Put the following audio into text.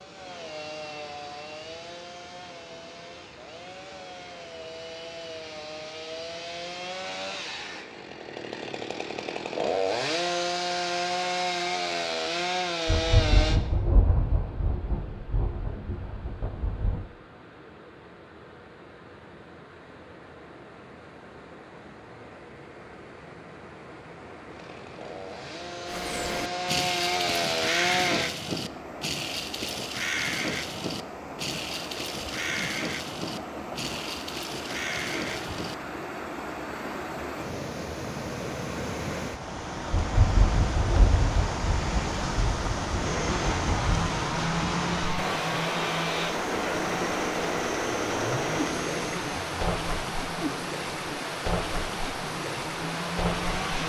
(no speech)